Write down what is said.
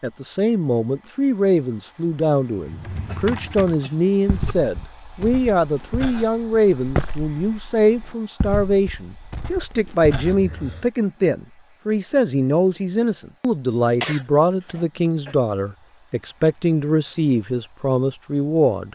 At the same moment 3 ravens flew down to him, perched on his knee, and said, "We are the 3 young ravens whom you saved from starvation. He'll stick by Jimmy through thick and thin, for he says he knows he's innocent." Full of delight he brought it to the King's daughter, expecting to receive his promised reward.